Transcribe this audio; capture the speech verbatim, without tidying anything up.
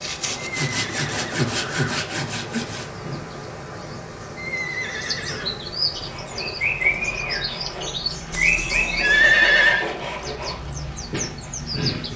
(no speech)